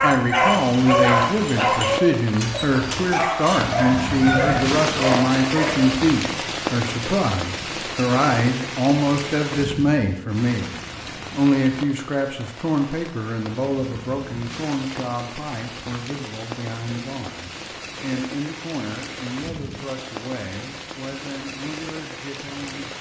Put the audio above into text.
I recall with a vivid precision her queer start when she heard the rustle of my approaching feet, her surprise, her eyes almost of dismay for me. Only a few scraps of torn paper and the bowl of a broken corn-cob pipe were visible behind the bar, and in the corner, and never thrust away, was an angular Japanese